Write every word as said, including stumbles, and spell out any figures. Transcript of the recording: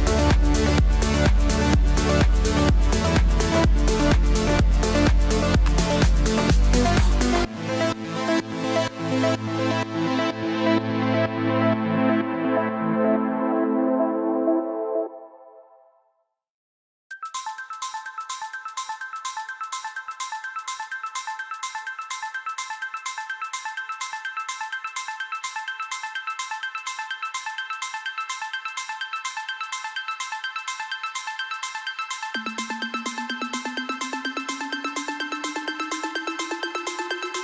(no speech)